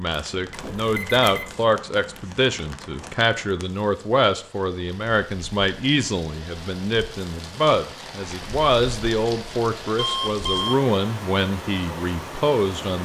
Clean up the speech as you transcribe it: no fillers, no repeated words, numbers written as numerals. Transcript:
Massac no doubt Clark's expedition to capture the Northwest for the Americans might easily have been nipped in the bud. As it was, the old fortress was a ruin when he reposed on